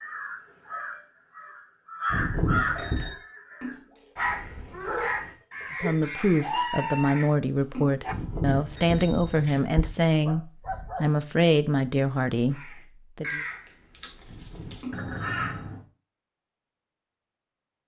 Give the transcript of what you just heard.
Upon the proofs of the Minority Report, standing over him and saying, "I'm afraid, my dear Hardy, that